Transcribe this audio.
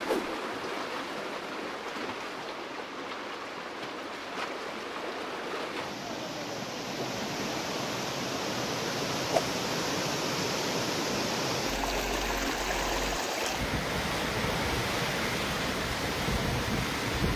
(no speech)